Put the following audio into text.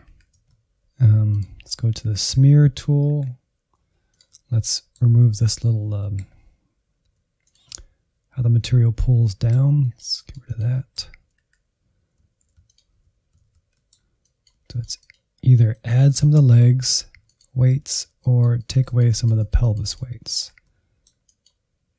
Let's go to the smear tool. Let's remove this little how the material pulls down. Let's get rid of that. So it's either add some of the legs weights or take away some of the pelvis weights.